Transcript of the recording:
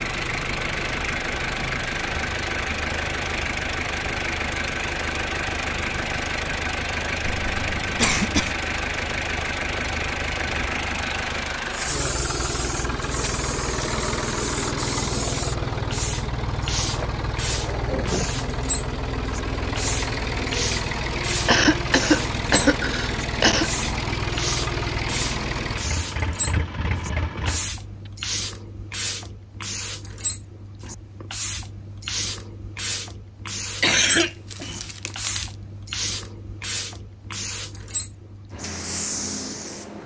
(no speech)